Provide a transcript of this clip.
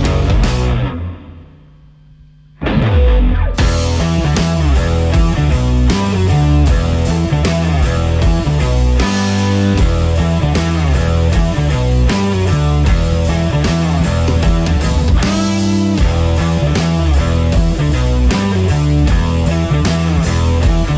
(no speech)